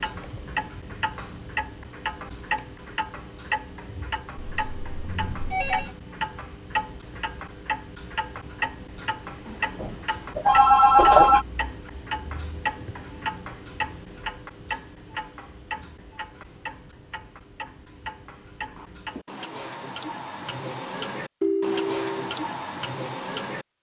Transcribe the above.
(no speech)